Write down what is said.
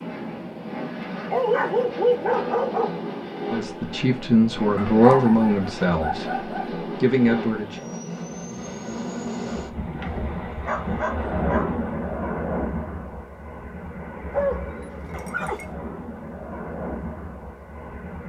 As the chieftains were embroiled among themselves, giving Edward a chance.